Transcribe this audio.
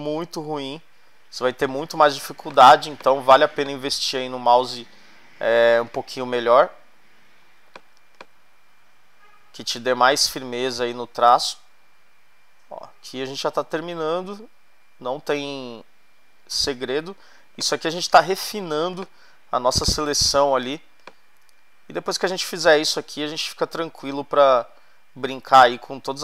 muito ruim. Você vai ter muito mais dificuldade, então vale a pena investir aí no mouse um pouquinho melhor, que te dê mais firmeza aí no traço. Ó, aqui a gente já está terminando, não tem segredo. Isso aqui a gente está refinando a nossa seleção ali. E depois que a gente fizer isso aqui, a gente fica tranquilo para brincar aí com todas